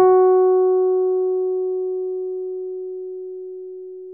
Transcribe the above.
(no speech)